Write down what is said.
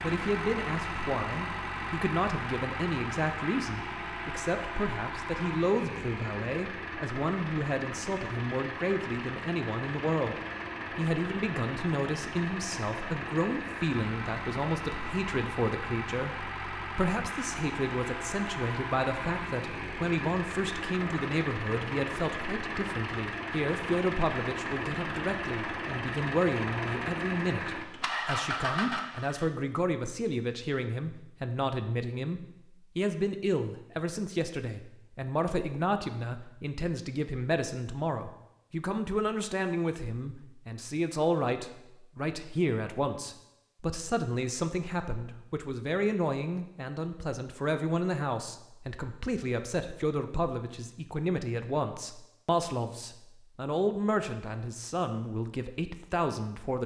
But if he had been asked why, he could not have given any exact reason, except perhaps that he loathed the valet as one who had insulted him more gravely than anyone in the world. He had even begun to notice in himself a growing feeling that was almost of hatred for the creature. Perhaps this hatred was accentuated by the fact that when Ivan first came to the neighborhood he had felt quite differently. Here Fyodor Pavlovitch would get up directly and begin worrying me every minute. Has she come? And as for Grigory Vasilyevich hearing him and not admitting him, he has been ill ever since yesterday, and Marfa Ignatyevna intends to give him medicine tomorrow. You come to an understanding with him and see it's all right here at once. But suddenly something happened which was very annoying and unpleasant for everyone in the house, and completely upset Fyodor Pavlovitch's equanimity at once. Maslov's, an old merchant and his son, will give 8,000 for the